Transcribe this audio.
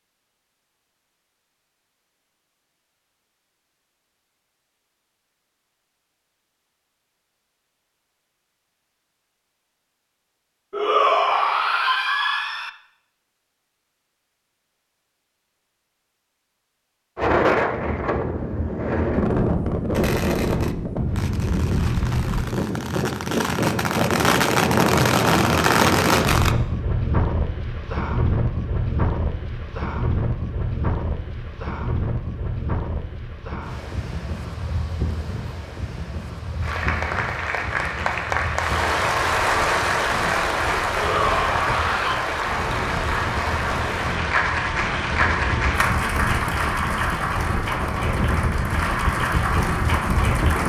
(no speech)